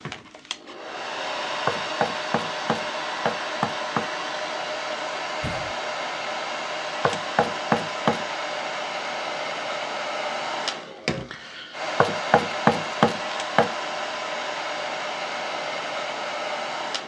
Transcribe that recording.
(no speech)